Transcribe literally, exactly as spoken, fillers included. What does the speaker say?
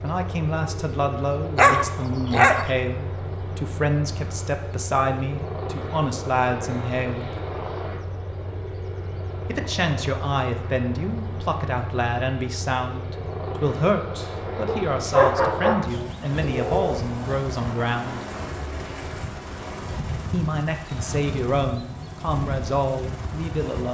And I came last to Ludlow, amidst the moonlight pale. Two friends kept step beside me, two honest lads in hale. If it chance your eye offend you, pluck it out, lad, and be sound. 'Twill hurt, but here ourselves to friend you, and many a balsam grows on ground. He my neck did save your own, comrades all, leave ill alone.